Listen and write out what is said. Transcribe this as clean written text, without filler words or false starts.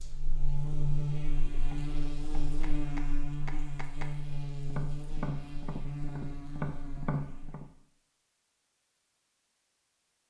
(no speech)